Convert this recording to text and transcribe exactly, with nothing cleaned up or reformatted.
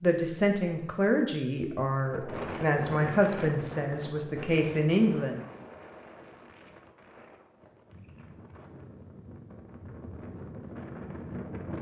The dissenting clergy are, as my husband says was the case in England.